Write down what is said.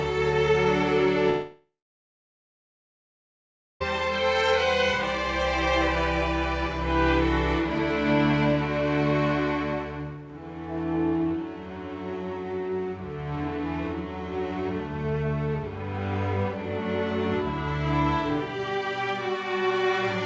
(no speech)